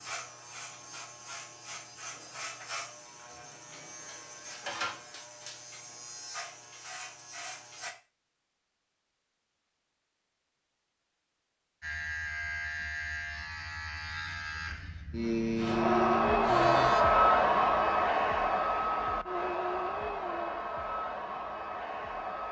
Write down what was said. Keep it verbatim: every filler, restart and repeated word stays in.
(no speech)